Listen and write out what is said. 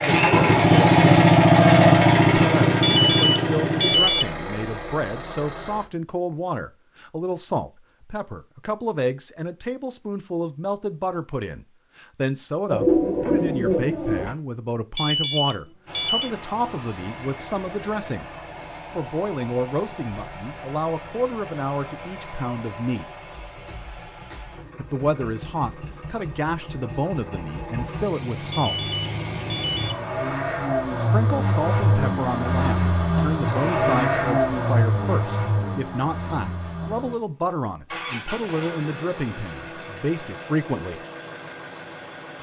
Right. Put still with a dressing made of bread soaked soft in cold water, a little salt, pepper, a couple of eggs, and a tablespoonful of melted butter put in. Then sew it up, put it in your bake pan with about a pint of water. Cover the top of the meat with some of the dressing. For boiling or roasting mutton, allow a quarter of an hour to each pound of meat. If the weather is hot, cut a gash to the bone of the meat and fill it with salt. Sprinkle salt and pepper on the lamb. Turn the bony side towards the fire first. If not fat, rub a little butter on it and put a little in the dripping pan. Baste it frequently.